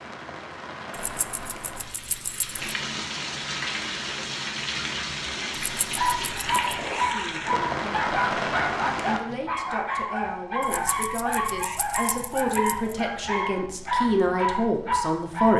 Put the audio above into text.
And the late Dr. A.R. Wallace regarded this as affording protection against keen-eyed hawks on the forest.